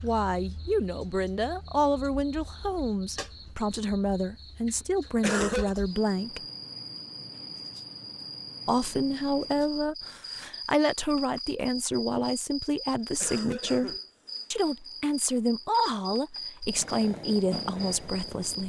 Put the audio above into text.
Why, you know Brenda, Oliver Wendell Holmes, prompted her mother, and still Brenda looked rather blank. Often, however, I let her write the answer while I simply add the signature. You don't answer them all, exclaimed Edith almost breathlessly.